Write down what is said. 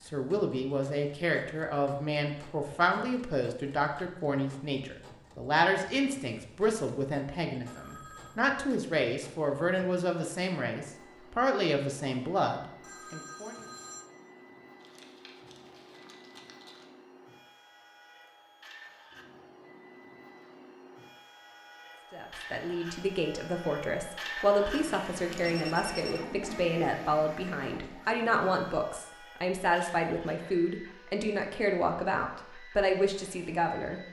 Sir Willoughby was a character of man profoundly opposed to Dr. Corney's nature. The latter's instincts bristled with antagonism, not to his race, for Vernon was of the same race, partly of the same blood, and Corney... Steps that lead to the gate of the fortress, while the police officer carrying a musket with fixed bayonet followed behind. I do not want books. I am satisfied with my food, and do not care to walk about, but I wish to see the governor.